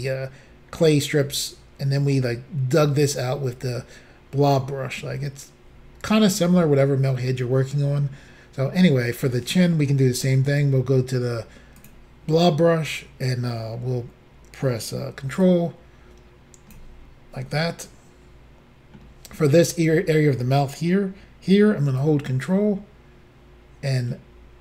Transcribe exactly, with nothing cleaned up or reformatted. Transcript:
uh, clay strips, and then we like dug this out with the blob brush. Like it's kind of similar, whatever milk head you're working on. So anyway, for the chin, we can do the same thing. We'll go to the blob brush and uh, we'll press uh, control like that. For this ear area of the mouth here, here I'm going to hold control and